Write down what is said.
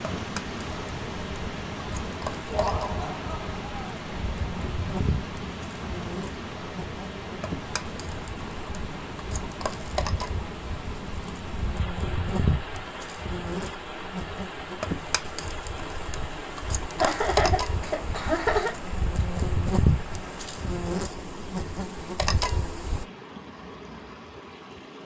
(no speech)